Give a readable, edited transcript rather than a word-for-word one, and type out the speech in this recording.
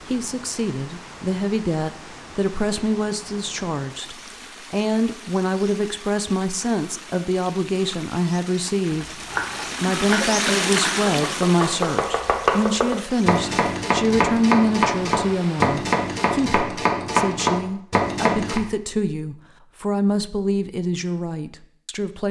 He succeeded. The heavy debt that oppressed me was discharged, and when I would have expressed my sense of the obligation I had received, my benefactor was fled from my search. When she had finished, she returned the miniature to Yamura. "Keep it," said she. "I bequeath it to you, for I must believe it is your right.